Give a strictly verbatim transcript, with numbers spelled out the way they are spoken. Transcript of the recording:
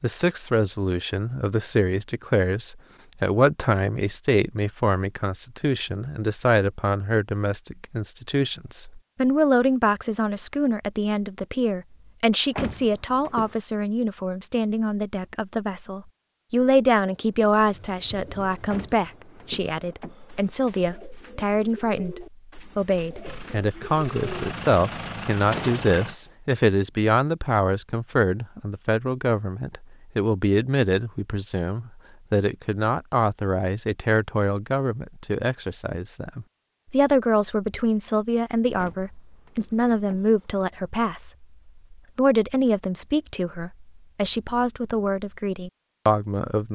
The sixth resolution of the series declares at what time a state may form a constitution and decide upon her domestic institutions. Men were loading boxes on a schooner at the end of the pier, and she could see a tall officer in uniform standing on the deck of the vessel. "You lay down and keep your eyes tight shut till I comes back," she added, and Sylvia, tired and frightened, obeyed. And if Congress itself cannot do this, if it is beyond the powers conferred on the federal government, it will be admitted, we presume, that it could not authorize a territorial government to exercise them. The other girls were between Sylvia and the arbor, and none of them moved to let her pass. Nor did any of them speak to her, as she paused with a word of greeting. Dogma of